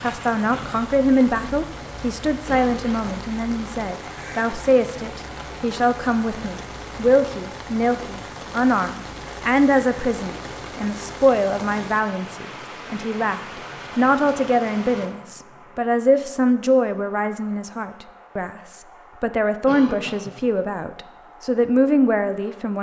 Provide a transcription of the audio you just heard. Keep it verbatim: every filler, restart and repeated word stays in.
Hast thou not conquered him in battle?" He stood silent a moment, and then he said, "Thou sayest it. He shall come with me. Will he, nill he, unarmed, and as a prisoner, and the spoil of my valiancy." And he laughed, not altogether in bitterness, but as if some joy were rising in his heart. Grass, but there were thorn bushes a few about, so that moving warily from one